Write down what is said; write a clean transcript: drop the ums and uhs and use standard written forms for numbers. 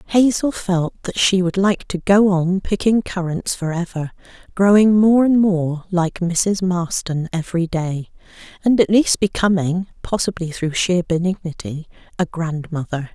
Hazel felt that she would like to go on picking currants forever, growing more and more like Mrs. Marston every day, and at least becoming, possibly through sheer benignity, a grandmother.